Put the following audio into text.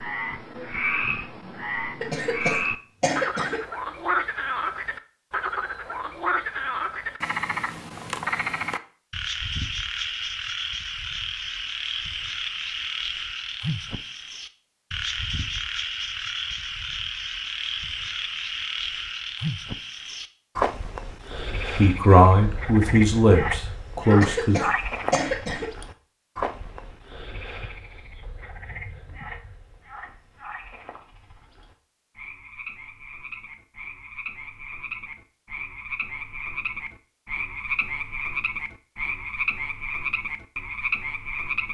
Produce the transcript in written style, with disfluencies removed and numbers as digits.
He cried with his lips close to